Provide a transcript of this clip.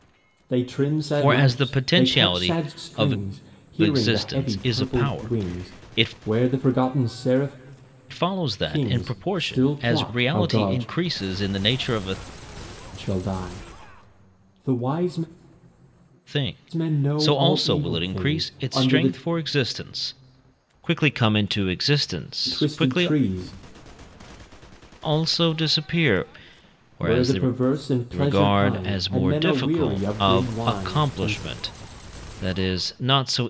They trim sad or as the potentiality of existence is a power. Where the forgotten seraph follows that in proportion as reality increases in the nature of a shall die. The wise thing, so also will it increase its strength for existence. Quickly come into existence, quickly also disappear, whereas the regard as more difficult of accomplishment, that is, not so